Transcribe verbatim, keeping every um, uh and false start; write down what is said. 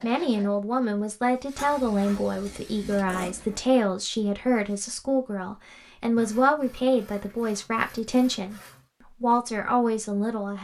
Many an old woman was led to tell the lame boy with the eager eyes the tales she had heard as a schoolgirl, and was well repaid by the boy's rapt attention. Walter, always a little